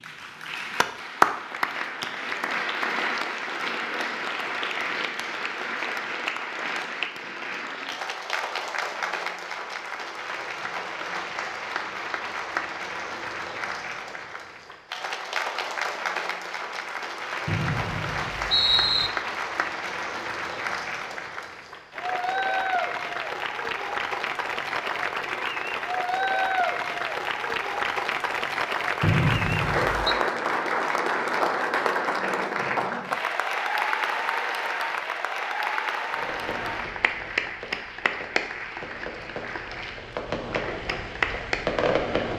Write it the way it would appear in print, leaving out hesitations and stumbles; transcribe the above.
(no speech)